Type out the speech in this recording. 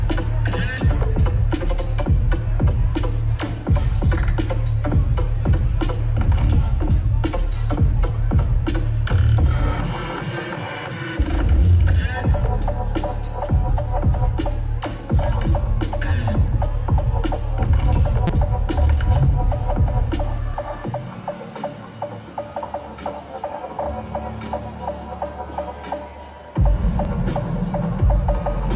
(no speech)